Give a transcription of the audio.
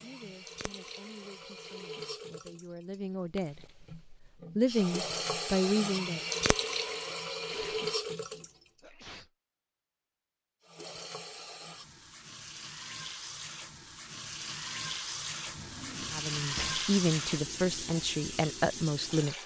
Neither can it any way concern you whether you are living or dead. Living by reason dead. Even to the first entry and utmost limit.